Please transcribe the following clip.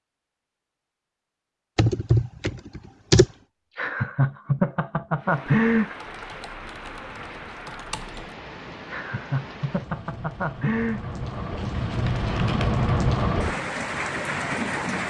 (no speech)